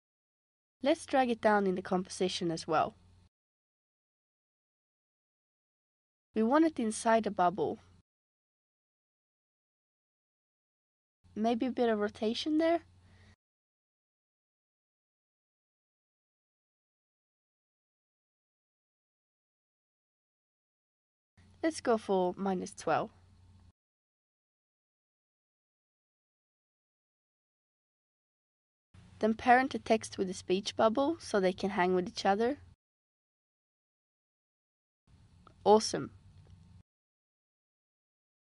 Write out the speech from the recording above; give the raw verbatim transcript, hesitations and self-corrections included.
Let's drag it down in the composition as well. We want it inside the bubble. Maybe a bit of rotation there. Let's go for minus twelve. Then parent the text with a speech bubble so they can hang with each other. Awesome.